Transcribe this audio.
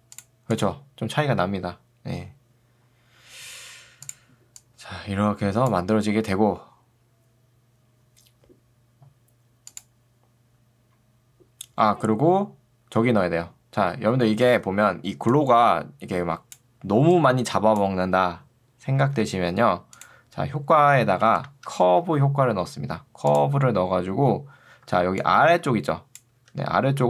그렇죠? 좀 차이가 납니다. 예. 자, 이렇게 해서 만들어지게 되고, 그리고 저기 넣어야 돼요. 자, 여러분들 이게 보면 이 글로가 이게 막 너무 많이 잡아먹는다 생각되시면요, 자, 효과에다가 커브 효과를 넣습니다. 커브를 넣어가지고, 자, 여기 아래쪽 있죠? 네, 아래쪽으로